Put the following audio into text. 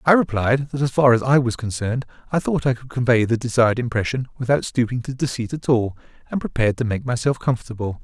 I replied that as far as I was concerned, I thought I could convey the desired impression without stooping to deceit at all, and prepared to make myself comfortable.